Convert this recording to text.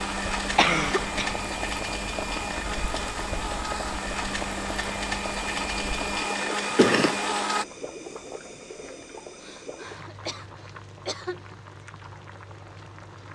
(no speech)